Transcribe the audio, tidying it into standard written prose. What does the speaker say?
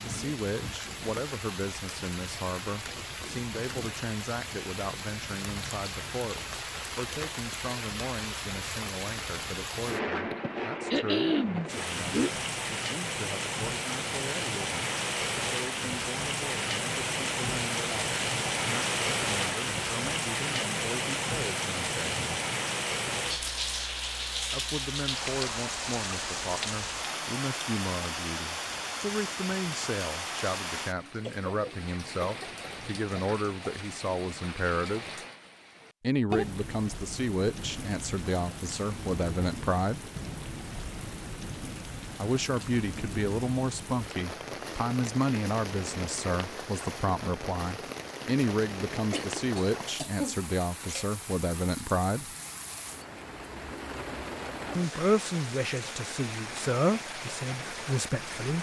The Sea Witch, whatever her business in this harbor, seemed able to transact it without venturing inside the forts, or taking stronger moorings than a single anchor could afford her. That's true. She seems to have a course nicely edited. So it means in the board, and the people in the out. Not standard, or maybe the men boy be told, Up with the men forward once more, Mr. Faulkner. We must do more duty. To reef the mainsail, shouted the captain, interrupting himself to give an order that he saw was imperative. Any rig becomes the Sea Witch, answered the officer with evident pride. I wish our beauty could be a little more spunky. Time is money in our business, sir, was the prompt reply. Any rig becomes the Sea Witch, answered the officer with evident pride. "One person wishes to see you, sir," he said respectfully.